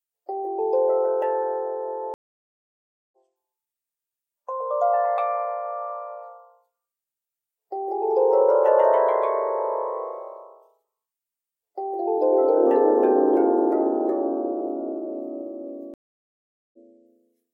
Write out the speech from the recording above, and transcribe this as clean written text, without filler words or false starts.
(no speech)